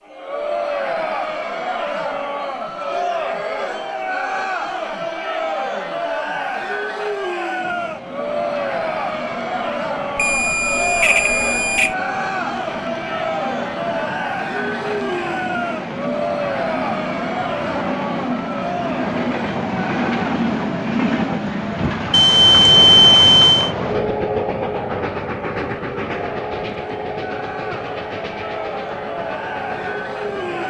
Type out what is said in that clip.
(no speech)